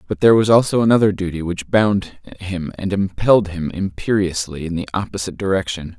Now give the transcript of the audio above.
But there was also another duty which bound him and impelled him imperiously in the opposite direction.